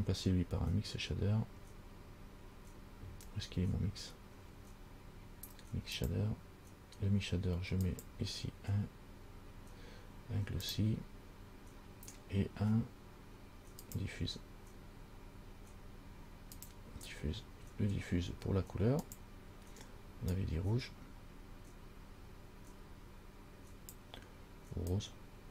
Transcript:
Passer lui par un mix shader. Est-ce qu'il est mon mix? Mix shader. Le mix shader, je mets ici un glossy et un diffuse. Le diffuse pour la couleur. On avait dit rouge, rose,